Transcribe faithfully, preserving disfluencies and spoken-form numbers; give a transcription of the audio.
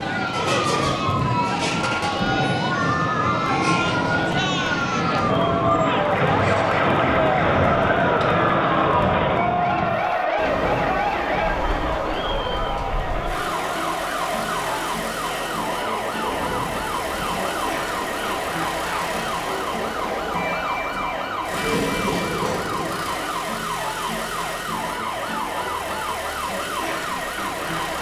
(no speech)